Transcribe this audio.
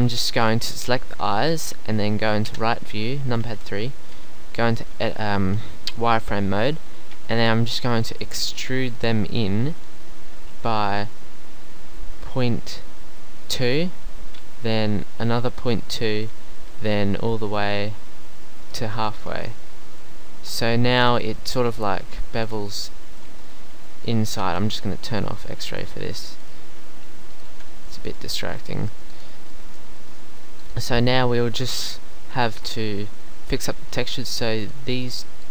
I'm just going to select the eyes and then go into right view, numpad 3, go into wireframe mode, and then I'm just going to extrude them in by 0.2, then another 0.2, then all the way to halfway. So now it sort of like bevels inside. I'm just going to turn off X-ray for this. It's a bit distracting. So now we'll just have to fix up the textures so these